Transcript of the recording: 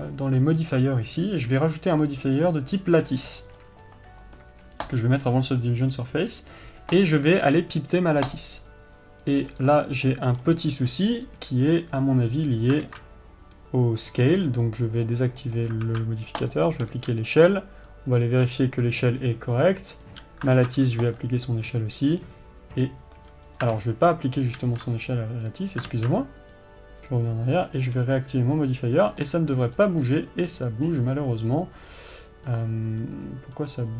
dans les modifiers ici, et je vais rajouter un modifier de type lattice, que je vais mettre avant le Subdivision Surface, et je vais aller pipeter ma lattice. Et là, j'ai un petit souci qui est, à mon avis, lié au scale, donc je vais désactiver le modificateur, je vais appliquer l'échelle, on va aller vérifier que l'échelle est correcte, ma lattice, je vais appliquer son échelle aussi, et alors je ne vais pas appliquer justement son échelle à la lattice, excusez-moi, je reviens en arrière, et je vais réactiver mon modifier, et ça ne devrait pas bouger, et ça bouge malheureusement. Pourquoi ça